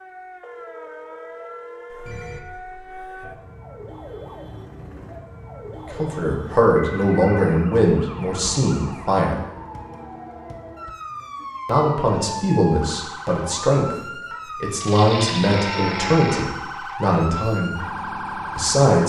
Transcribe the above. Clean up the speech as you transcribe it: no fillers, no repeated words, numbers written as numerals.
Comforter purred, no longer in wind nor seen fire. Not upon its feebleness, but its strength. Its lines meant in eternity, not in time. Besides,